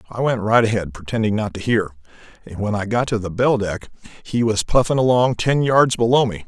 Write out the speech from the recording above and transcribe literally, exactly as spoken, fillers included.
I went right ahead, pretending not to hear. And when I got to the bell deck, he was puffing along ten yards below me.